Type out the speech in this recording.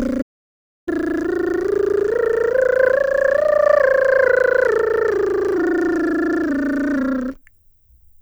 (no speech)